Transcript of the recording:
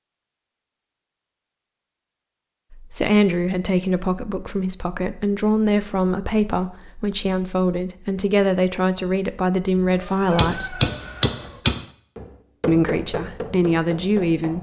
Sir Andrew had taken a pocket-book from his pocket and drawn therefrom a paper, which he unfolded, and together they tried to read it by the dim red firelight. Creature, any other Jew even,